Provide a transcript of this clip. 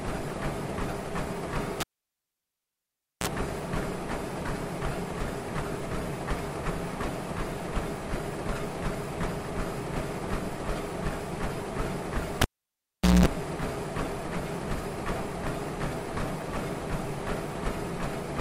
(no speech)